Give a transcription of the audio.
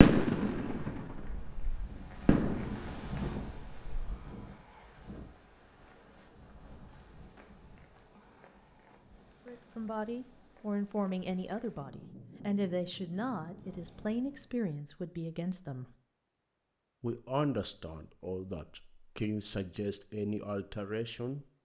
From body, or informing any other body, and if they should not, it is plain experience would be against them. We understand all that. Can you suggest any alteration?